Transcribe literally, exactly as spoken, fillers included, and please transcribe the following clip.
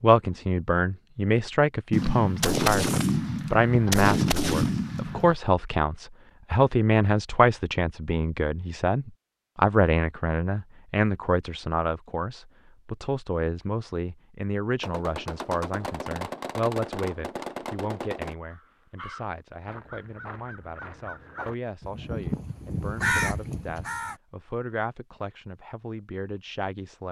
Well, continued Byrne, you may strike a few poems that are tiresome, but I mean the mass of his work. Of course health counts. A healthy man has twice the chance of being good, he said. I've read Anna Karenina, and the Kreutzer Sonata, of course, but Tolstoy is mostly in the original Russian as far as I'm concerned. Well, let's waive it. We won't get anywhere. And besides, I haven't quite made up my mind about it myself. Oh yes, I'll show you. And Byrne pulled out of his desk a photographic collection of heavily bearded, shaggy celebrities.